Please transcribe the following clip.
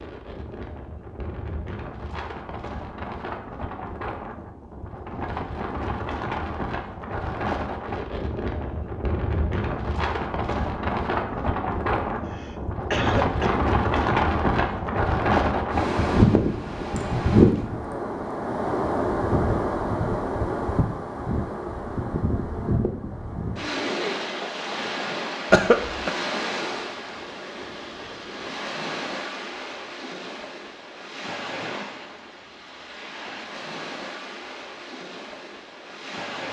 (no speech)